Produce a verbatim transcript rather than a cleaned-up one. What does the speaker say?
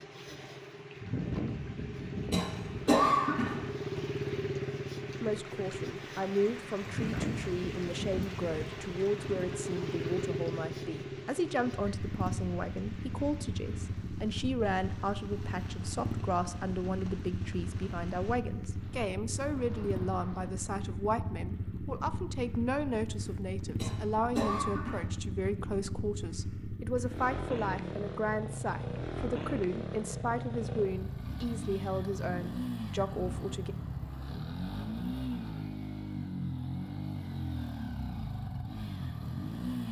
Most caution, I moved from tree to tree in the shady grove towards where it seemed the waterhole might be. As he jumped onto the passing wagon, he called to Jess, and she ran out of a patch of soft grass under one of the big trees behind our wagons. Game, so readily alarmed by the sight of white men, will often take no notice of natives, allowing them to approach to very close quarters. It was a fight for life and a grand sight, for the kudu, in spite of his wound, easily held his own, Jock off altogether.